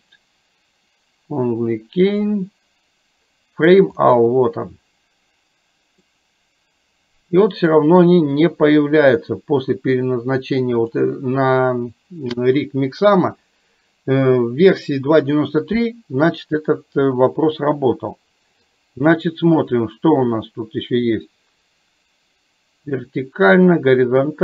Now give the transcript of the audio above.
Only king. Frame all. Вот он. И вот все равно они не появляются после переназначения вот на RIG Mixamo. В версии 2.93, значит, этот вопрос работал. Значит, смотрим, что у нас тут еще есть. Вертикально, горизонтально.